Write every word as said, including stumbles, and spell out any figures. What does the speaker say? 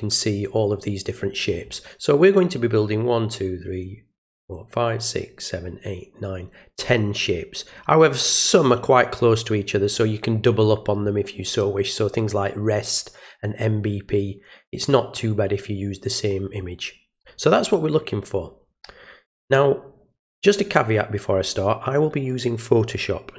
can see all of these different shapes. So we're going to be building one, two, three, four, five, six, seven, eight, nine, ten shapes. However, some are quite close to each other, so you can double up on them if you so wish. So things like REST and M B P, it's not too bad if you use the same image. So that's what we're looking for. Now, just a caveat before I start, I will be using Photoshop.